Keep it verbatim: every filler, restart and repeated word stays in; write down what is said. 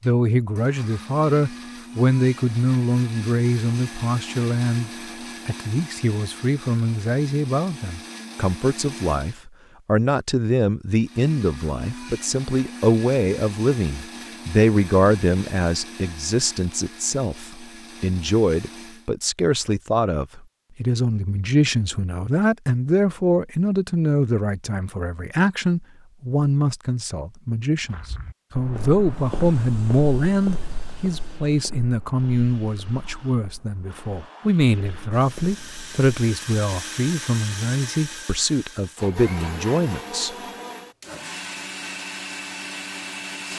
though he grudged the fodder when they could no longer graze on the pasture land. At least he was free from anxiety about them. Comforts of life are not to them the end of life, but simply a way of living. They regard them as existence itself, enjoyed but scarcely thought of. It is only magicians who know that, and therefore, in order to know the right time for every action, one must consult magicians. Although Pahom had more land, his place in the commune was much worse than before. We may live roughly, but at least we are free from anxiety, pursuit of forbidden enjoyments.